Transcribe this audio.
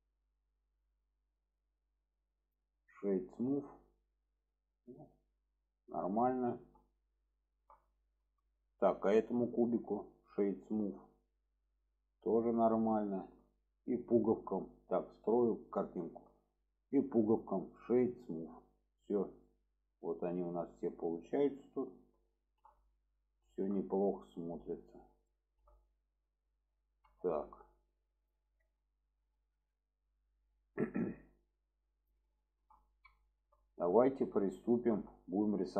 Shade Smooth. Нормально. Так, а этому кубику Shade Smooth тоже нормально. И пуговкам. Так, строю картинку. И пуговкам Shade Smooth. Все. Вот они у нас все получаются тут. Все неплохо смотрится. Так. Давайте приступим. Будем рисовать.